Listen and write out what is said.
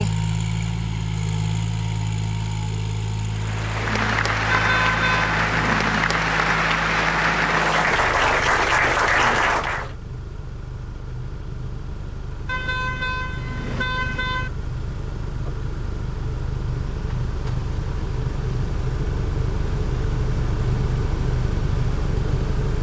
(no speech)